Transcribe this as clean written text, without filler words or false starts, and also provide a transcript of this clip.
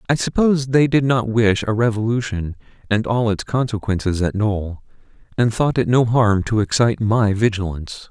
I suppose they did not wish a revolution and all its consequences at Knowle, and thought it no harm to excite my vigilance.